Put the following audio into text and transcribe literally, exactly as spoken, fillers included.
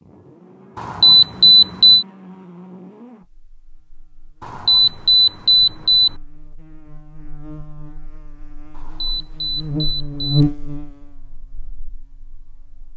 (no speech)